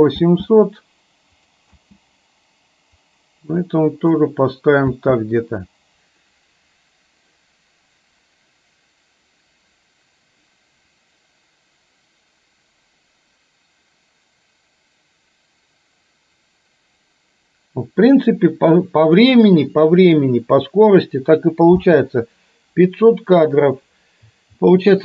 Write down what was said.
800. Поэтому тоже поставим так где-то. В принципе, по времени, по скорости так и получается. 500 кадров. Получается